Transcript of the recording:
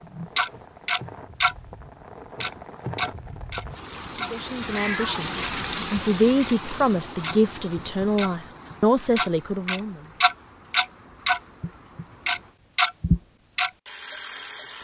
Possessions and ambitions, and to these he promised the gift of eternal life, nor Cecily could have warned them.